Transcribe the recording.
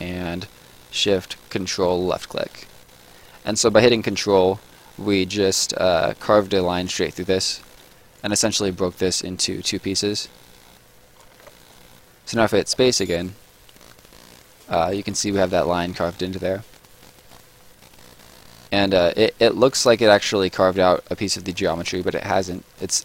and Shift Control left click. And so by hitting Control, we just carved a line straight through this and essentially broke this into 2 pieces. So now if I hit space again, you can see we have that line carved into there. And it looks like it actually carved out a piece of the geometry, but it hasn't. It's